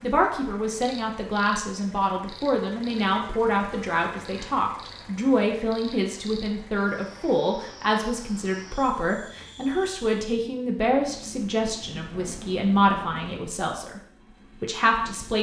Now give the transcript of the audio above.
The barkeeper was setting out the glasses and bottle before them, and they now poured out the draught as they talked, Joy filling his to within a third of full, as was considered proper, and Hurstwood taking the barest suggestion of whiskey and modifying it with seltzer, which half displayed